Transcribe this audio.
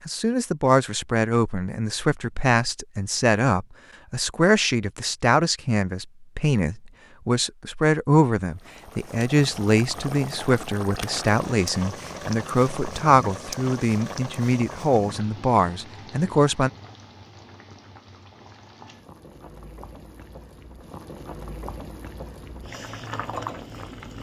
As soon as the bars were spread open and the Swifter passed and set up, a square sheet of the stoutest canvas, painted, was spread over them, the edges laced to the Swifter with a stout lacing, and the crowfoot toggled through the intermediate holes in the bars, and the corresponding